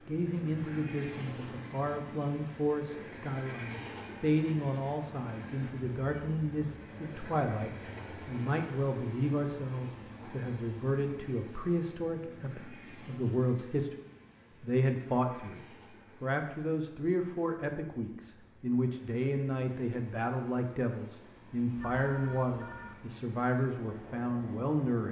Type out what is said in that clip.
gazing into the distance at the far-flung forest skyline, fading on all sides into the darkening mists of twilight, we might well believe ourselves to have reverted to a prehistoric epoch of the world's history they had fought through. For after those 3 or 4 epic weeks, in which day and night they had battled like devils, in fire and water, the survivors were found well nourished